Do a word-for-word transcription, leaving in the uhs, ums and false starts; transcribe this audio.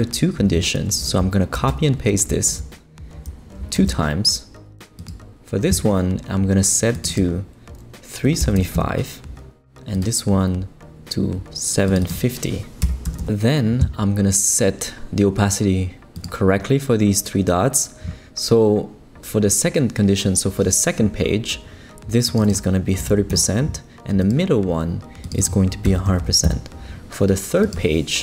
two conditions, so I'm going to copy and paste this two times. For this one, I'm going to set to three seventy-five and this one to seven fifty. Then I'm going to set the opacity correctly for these three dots. So for the second condition, so for the second page, this one is going to be thirty percent and the middle one is going to be one hundred percent. For the third page,